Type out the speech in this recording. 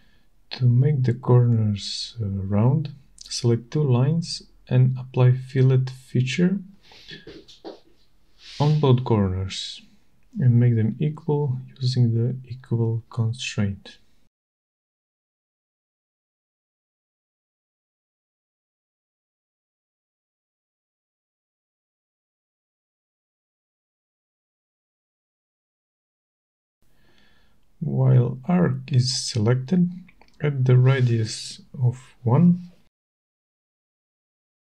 To make the corners round, select 2 lines and apply fillet feature on both corners and make them equal using the equal constraint. While arc is selected, add the radius of 1